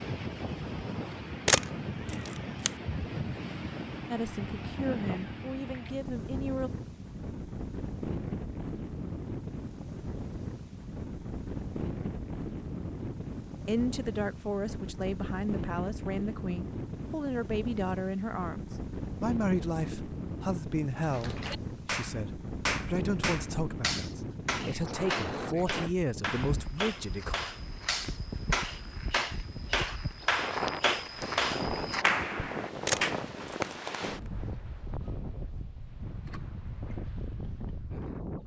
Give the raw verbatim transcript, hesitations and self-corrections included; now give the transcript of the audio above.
medicine could cure him or even give him any relief. Into the dark forest which lay behind the palace ran the queen, holding her baby daughter in her arms. "My married life has been hell," she said, "but I don't want to talk about that." It had taken forty years of the most rigid economy.